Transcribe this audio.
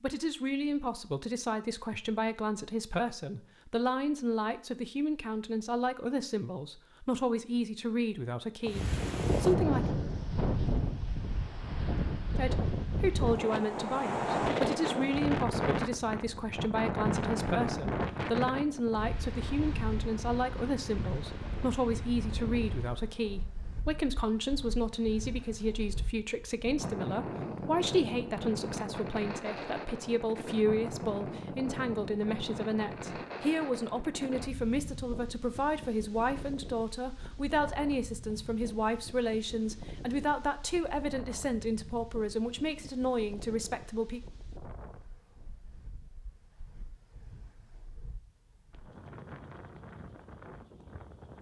But it is really impossible to decide this question by a glance at his person. The lines and lights of the human countenance are like other symbols, not always easy to read without a key. Something like... Ted, who told you I meant to buy it? But it is really impossible to decide this question by a glance at his person. The lines and lights of the human countenance are like other symbols, not always easy to read without a key. Wickham's conscience was not uneasy because he had used a few tricks against the miller. Why should he hate that unsuccessful plaintiff, that pitiable, furious bull, entangled in the meshes of a net? Here was an opportunity for Mr. Tulliver to provide for his wife and daughter without any assistance from his wife's relations, and without that too evident descent into pauperism which makes it annoying to respectable people.